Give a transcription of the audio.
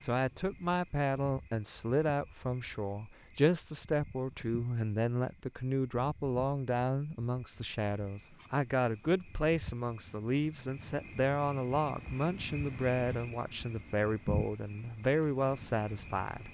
So I took my paddle and slid out from shore, just a step or two, and then let the canoe drop along down amongst the shadows. I got a good place amongst the leaves and sat there on a log, munching the bread and watching the ferry boat, and very well satisfied.